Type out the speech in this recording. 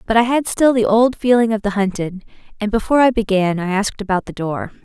But I had still the old feeling of the hunted, and before I began, I asked about the door.